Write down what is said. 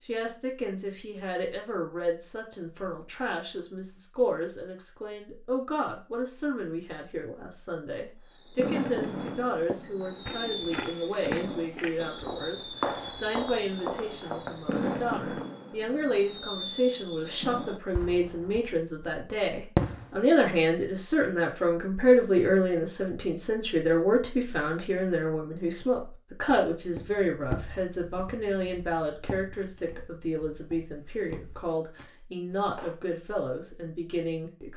She asked Dickens if he had ever read such infernal trash as Mrs. Gore's, and exclaimed, "Oh God, what a sermon we had here last Sunday!" Dickens and his 2 daughters, who were decidedly "in the way," as we agreed afterwards, dined by invitation with the mother and daughter. The younger lady's conversation would have shocked the prim maids and matrons of that day. On the other hand, it is certain that from comparatively early in the 17th century there were to be found here and there women who smoked. The cut, which is very rough, heads a bacchanalian ballad characteristic of the Elizabethan period, called "Ye Knot of Good Fellows," and beginning, &c.